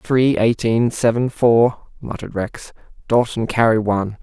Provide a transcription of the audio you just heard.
3:18:74, muttered Rex. Dot and carry one.